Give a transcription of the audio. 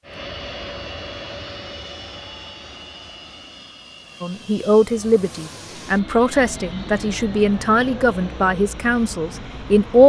He owed his liberty, and protesting that he should be entirely governed by his councils in all